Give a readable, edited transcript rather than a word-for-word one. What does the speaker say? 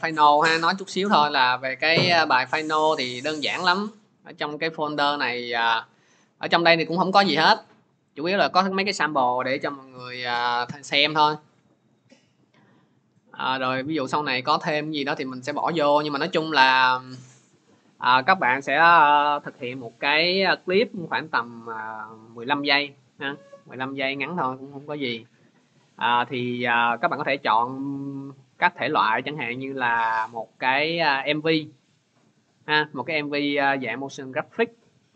Final ha, nói chút xíu thôi là về cái bài final thì đơn giản lắm. Ở trong cái folder này, ở trong đây thì cũng không có gì hết, chủ yếu là có mấy cái sample để cho mọi người xem thôi. Rồi ví dụ sau này có thêm gì đó thì mình sẽ bỏ vô, nhưng mà nói chung là các bạn sẽ thực hiện một cái clip khoảng tầm 15 giây ha, 15 giây ngắn thôi, cũng không có gì. Thì các bạn có thể chọn các thể loại, chẳng hạn như là một cái MV ha, một cái MV dạng motion graphic